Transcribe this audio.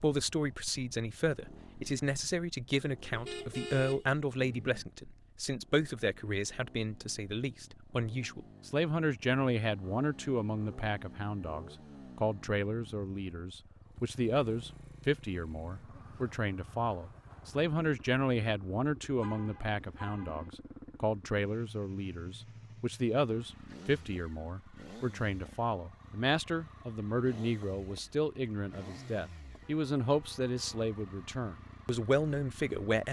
Before the story proceeds any further, it is necessary to give an account of the Earl and of Lady Blessington, since both of their careers had been, to say the least, unusual. Slave hunters generally had one or two among the pack of hound dogs, called trailers or leaders, which the others, 50 or more, were trained to follow. Slave hunters generally had one or two among the pack of hound dogs, called trailers or leaders, which the others, 50 or more, were trained to follow. The master of the murdered Negro was still ignorant of his death. He was in hopes that his slave would return. He was a well-known figure wherever